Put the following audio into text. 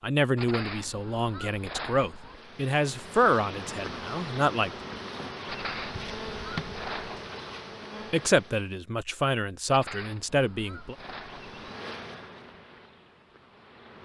I never knew one to be so long getting its growth. It has fur on its head now, not like... except that it is much finer and softer, and instead of being